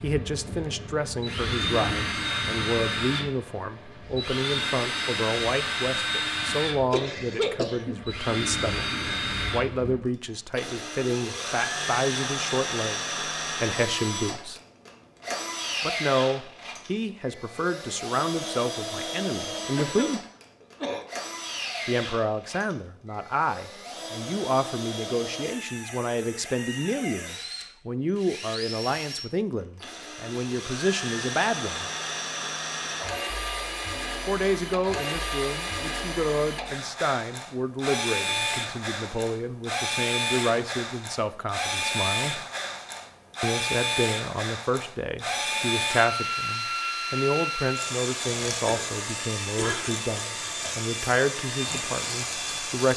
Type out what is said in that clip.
He had just finished dressing for his ride, and wore a blue uniform, opening in front over a white waistcoat so long that it covered his rotund stomach, white leather breeches tightly fitting the fat thighs of his short legs, and Hessian boots. But no, he has preferred to surround himself with my enemy, and with me. The Emperor Alexander, not I, and you offer me negotiations when I have expended millions, when you are in alliance with England, and when your position is a bad one. 4 days ago, in this room, Witzengerode and Stein were deliberating, continued Napoleon with the same derisive and self-confident smile. Yes, at dinner on the first day, he was taciturn, and the old prince, noticing this also, became morosely dumb, and retired to his apartment